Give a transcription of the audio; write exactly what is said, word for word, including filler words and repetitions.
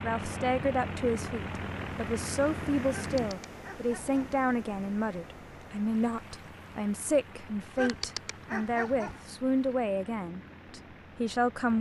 Ralph staggered up to his feet, but was so feeble still that he sank down again and muttered, "I may not. I am sick and faint," and therewith swooned away again. "He shall come